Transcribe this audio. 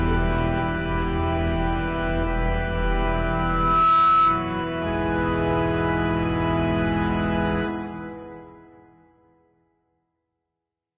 (no speech)